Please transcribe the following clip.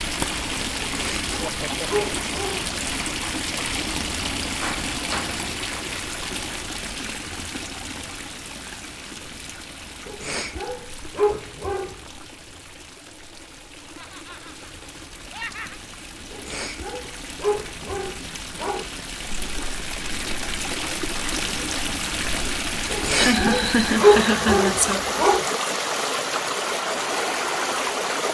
That's so cool.